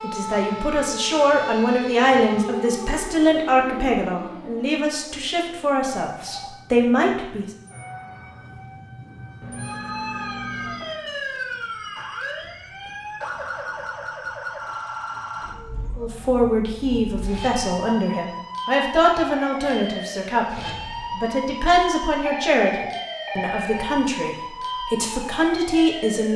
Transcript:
It is that you put us ashore on one of the islands of this pestilent archipelago and leave us to shift for ourselves. They might be... A forward heave of the vessel under him. I have thought of an alternative, Sir Captain, but it depends upon your charity and of the country. Its fecundity is